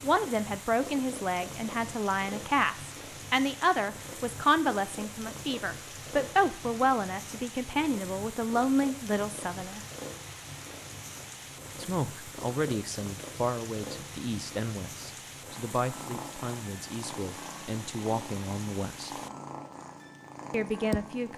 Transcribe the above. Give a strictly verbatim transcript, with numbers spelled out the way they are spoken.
One of them had broken his leg and had to lie in a cast, and the other was convalescing from a fever, but both were well enough to be companionable with the lonely little southerner. Smoke already extended far away to the east and west, to the Byfleet pine woods eastward, and to Walking on the west. Here began a few